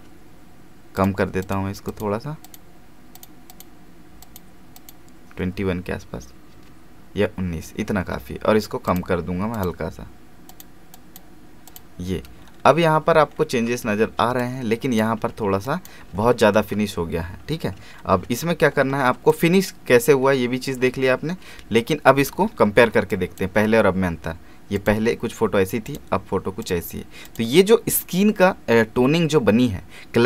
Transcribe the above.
कम कर देता हूँ इसको थोड़ा सा, 21 के आसपास या 19, इतना काफ़ी। और इसको कम कर दूंगा मैं हल्का सा। ये अब यहाँ पर आपको चेंजेस नज़र आ रहे हैं, लेकिन यहाँ पर थोड़ा सा बहुत ज़्यादा फिनिश हो गया है, ठीक है। अब इसमें क्या करना है आपको, फिनिश कैसे हुआ ये भी चीज़ देख लिया आपने, लेकिन अब इसको कंपेयर करके देखते हैं पहले और अब में अंतर। ये पहले कुछ फ़ोटो ऐसी थी, अब फ़ोटो कुछ ऐसी है। तो ये जो स्किन का टोनिंग जो बनी है,